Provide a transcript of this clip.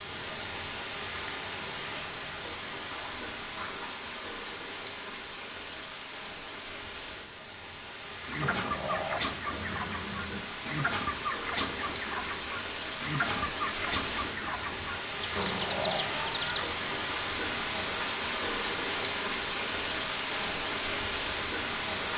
(no speech)